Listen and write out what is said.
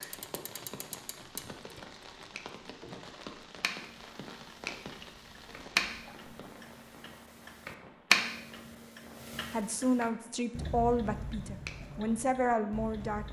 had soon outstripped all but Peter, when several more dark